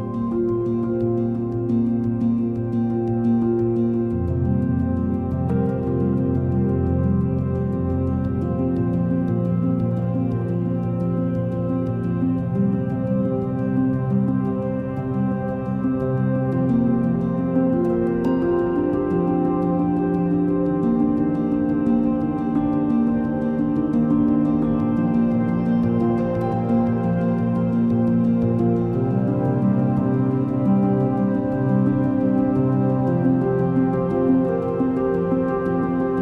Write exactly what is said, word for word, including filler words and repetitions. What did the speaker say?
(no speech)